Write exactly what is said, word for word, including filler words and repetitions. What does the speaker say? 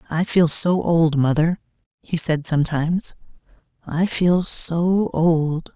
"I feel so old, Mother," he said sometimes. "I feel so old."